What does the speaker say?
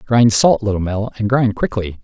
Grind salt, little mill, and grind quickly.